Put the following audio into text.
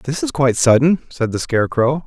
"This is quite sudden," said the Scarecrow.